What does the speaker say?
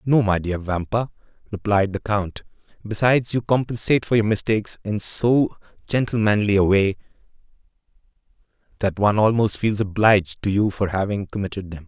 "No, my dear Vampa," replied the Count. "Besides, you compensate for your mistakes in so gentlemanly a way that one almost feels obliged to you for having committed them."